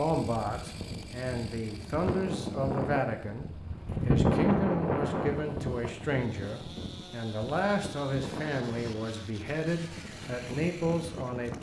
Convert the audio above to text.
Lombard and the thunders of the Vatican, his kingdom was given to a stranger, and the last of his family was beheaded at Naples on a